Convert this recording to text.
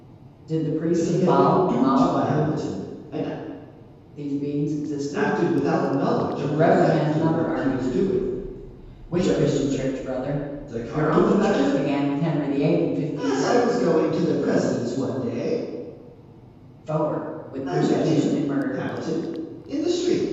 Did the priest involved Hamilton and these beings existed? Acted without knowledge. The Reverend has another argument. Which Christian church, brother? The Cardinal Church began with Henry VIII in 1560. I was going to the president's one day. Forward with persecution and murder. Hamilton in the street.